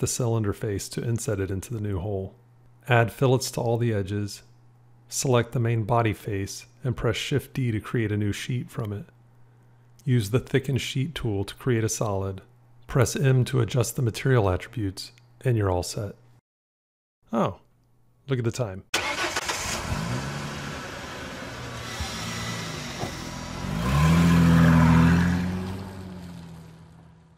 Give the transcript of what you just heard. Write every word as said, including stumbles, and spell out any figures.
the cylinder face to inset it into the new hole. Add fillets to all the edges. Select the main body face and press Shift D to create a new sheet from it. Use the Thicken Sheet tool to create a solid. Press M to adjust the material attributes, and you're all set. Oh, look at the time.